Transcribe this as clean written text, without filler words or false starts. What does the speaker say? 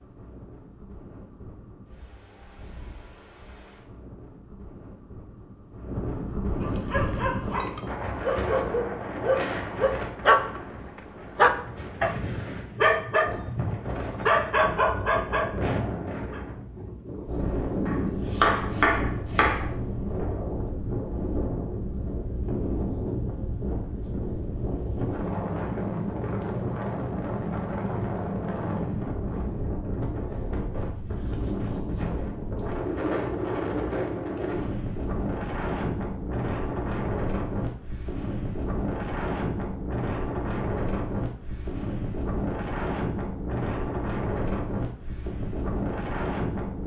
(no speech)